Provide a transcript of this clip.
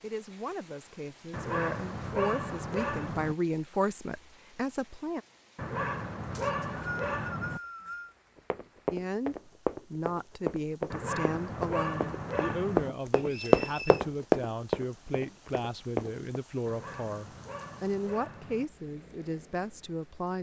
It is one of those cases where force is weakened by reinforcement. As a plant, and not to be able to stand alone. The owner of the wizard happened to look down through a plate glass window in the floor of horror. And in what cases it is best to apply